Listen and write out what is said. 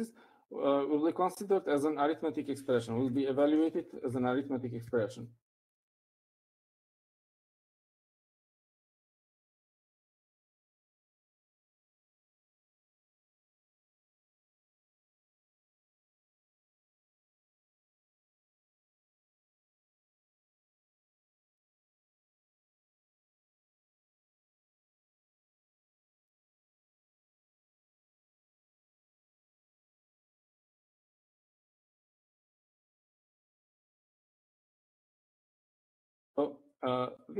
will be considered as an arithmetic expression, will be evaluated as an arithmetic expression.